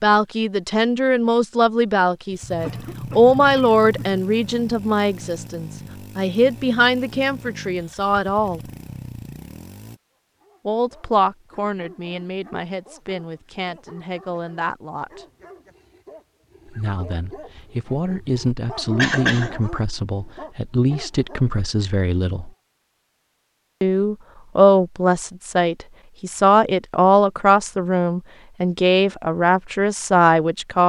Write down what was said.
Balki, the tender and most lovely Balki, said, "O my lord and regent of my existence, I hid behind the camphor tree and saw it all." Old Plok cornered me and made my head spin with Cant and Hegel and that lot. Now then, if water isn't absolutely incompressible, at least it compresses very little. Oh, blessed sight! He saw it all across the room and gave a rapturous sigh which caused